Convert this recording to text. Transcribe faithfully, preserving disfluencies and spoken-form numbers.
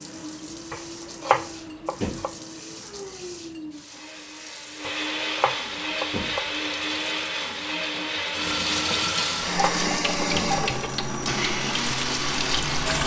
(no speech)